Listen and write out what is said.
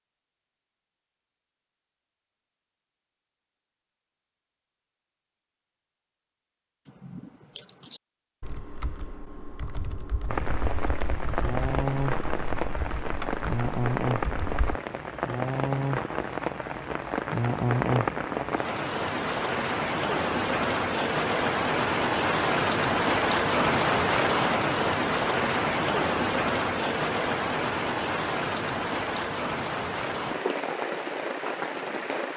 (no speech)